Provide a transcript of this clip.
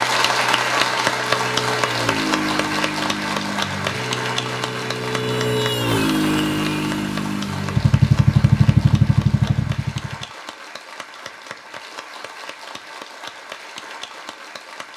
(no speech)